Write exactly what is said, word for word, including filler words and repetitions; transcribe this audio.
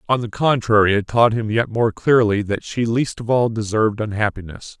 On the contrary, it taught him yet more clearly that she least of all deserved unhappiness.